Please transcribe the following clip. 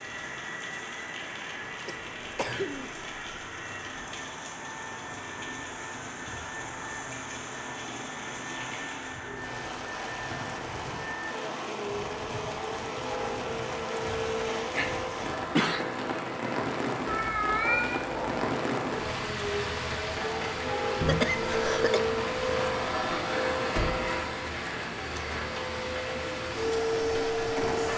(no speech)